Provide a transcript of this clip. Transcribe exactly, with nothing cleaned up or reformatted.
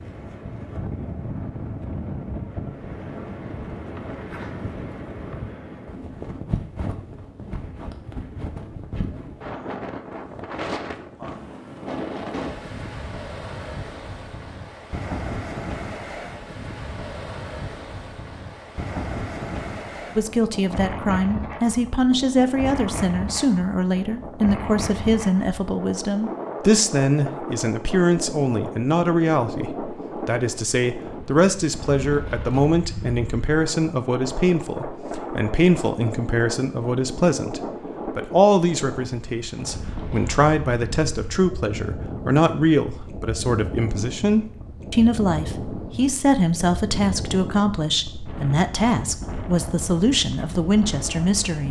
was guilty of that crime, as he punishes every other sinner sooner or later in the course of his ineffable wisdom. This, then, is an appearance only, and not a reality. That is to say, the rest is pleasure at the moment and in comparison of what is painful, and painful in comparison of what is pleasant. But all these representations, when tried by the test of true pleasure, are not real, but a sort of imposition. Of life, he set himself a task to accomplish, and that task was the solution of the Winchester mystery.